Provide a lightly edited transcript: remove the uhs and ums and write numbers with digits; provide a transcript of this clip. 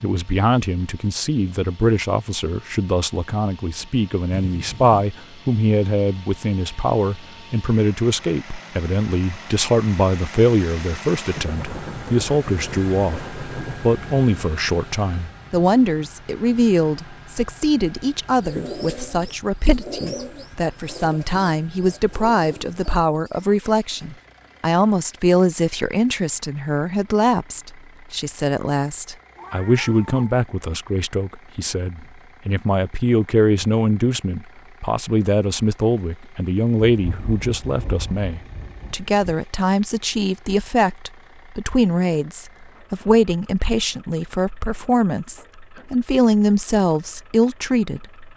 It was beyond him to conceive that a British officer should thus laconically speak of an enemy spy whom he had had within his power and permitted to escape. Evidently disheartened by the failure of their first attempt, the assaulters drew off, but only for a short time. The wonders it revealed succeeded each other with such rapidity that for some time he was deprived of the power of reflection. "I almost feel as if your interest in her had lapsed," she said at last. "I wish you would come back with us, Greystoke," he said, "and if my appeal carries no inducement, possibly that of Smith Oldwick and the young lady who just left us may." Together at times achieved the effect, between raids, of waiting impatiently for a performance and feeling themselves ill-treated.